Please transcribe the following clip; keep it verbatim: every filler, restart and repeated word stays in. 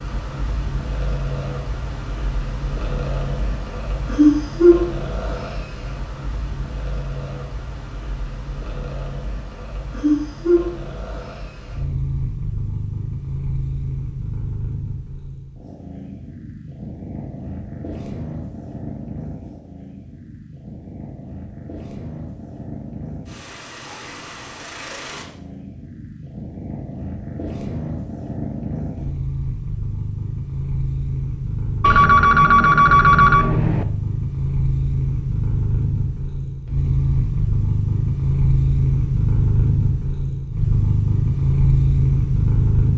(no speech)